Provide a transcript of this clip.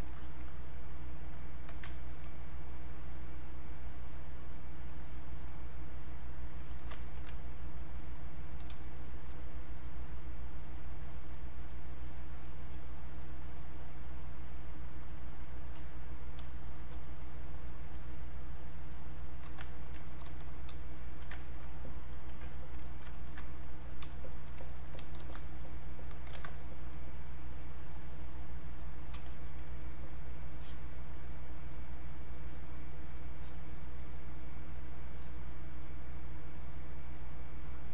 (no speech)